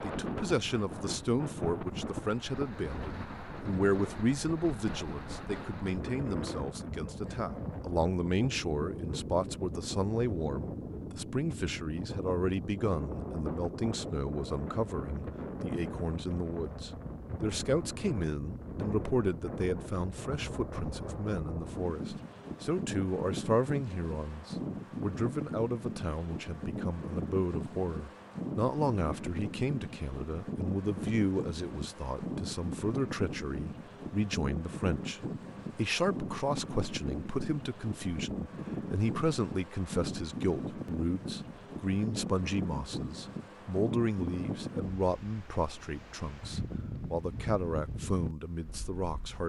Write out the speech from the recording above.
They took possession of the stone fort which the French had abandoned, and where with reasonable vigilance they could maintain themselves against attack. Along the main shore, in spots where the sun lay warm, the spring fisheries had already begun, and the melting snow was uncovering the acorns in the woods. Their scouts came in and reported that they had found fresh footprints of men in the forest. So too, our starving Hurons were driven out of a town which had become an abode of horror. Not long after, he came to Canada, and with a view, as it was thought, to some further treachery, rejoined the French. A sharp cross-questioning put him to confusion, and he presently confessed his guilt. Roots, green spongy mosses, mouldering leaves, and rotten prostrate trunks, while the cataract foamed amidst the rocks hard